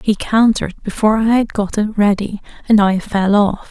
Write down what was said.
He cantered before I had got it ready, and I fell off.